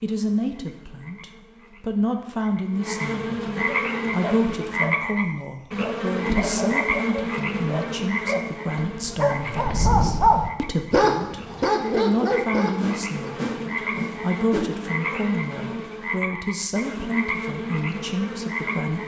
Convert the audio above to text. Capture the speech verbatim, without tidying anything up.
It is a native plant, but not found in this land. I brought it from Cornwall, where it is so plentiful in the chinks of the granite stone faces. Native plant, but not found in this land. I brought it from Cornwall, where it is so plentiful in the chinks of the granite